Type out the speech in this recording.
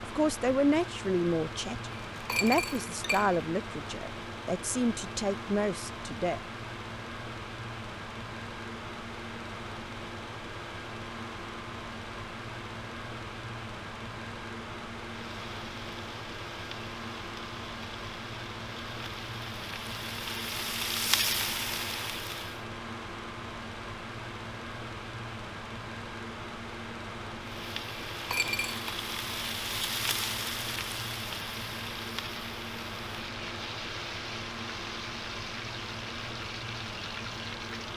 Of course, they were naturally more chatty, and that was the style of literature that seemed to take most today.